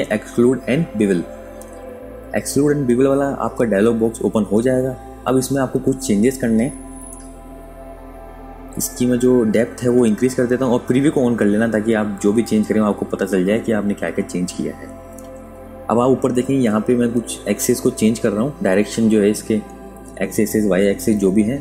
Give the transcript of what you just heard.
Exclude and बिविल। Exclude and बिविल वाला आपका dialogue box open हो जाएगा। अब इसमें आपको कुछ चेंजेस करने हैं। इसकी मैं जो डेप्थ है वो इंक्रीज़ कर देता हूँ और प्रीव्यू को ऑन कर लेना ताकि आप जो भी चेंज करें आपको पता चल जाए कि आपने क्या क्या चेंज किया है। अब आप ऊपर देखें, यहाँ पे मैं कुछ एक्सेस को चेंज कर रहा हूँ। डायरेक्शन जो है इसके एक्सेस वाई एक्सेस जो भी है